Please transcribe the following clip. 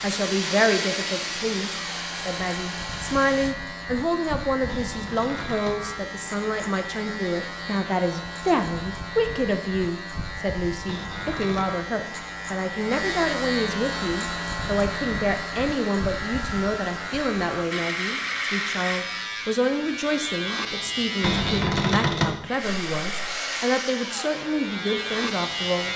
I shall be very difficult to please," said Maggie, smiling, and holding up one of Lucy's long curls that the sunlight might shine through it. "Now that is very wicked of you," said Lucy, looking rather hurt. "But I can never doubt it when he is with you, though I couldn't bear any one but you to know that I feel in that way. Maggie, sweet child, was only rejoicing that Stephen was proving to Maggie how clever he was, and that they would certainly be good friends after all."